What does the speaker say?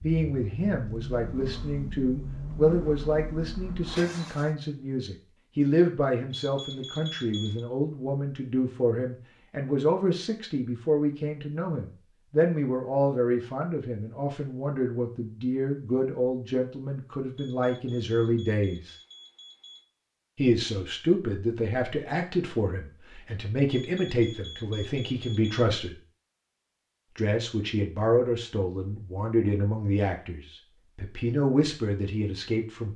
being with him was like listening to, well, it was like listening to certain kinds of music. He lived by himself in the country with an old woman to do for him, and was over 60 before we came to know him. Then we were all very fond of him, and often wondered what the dear, good old gentleman could have been like in his early days. He is so stupid that they have to act it for him, and to make him imitate them till they think he can be trusted. Dress which he had borrowed or stolen wandered in among the actors. Peppino whispered that he had escaped from